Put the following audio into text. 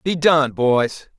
Be done, boys.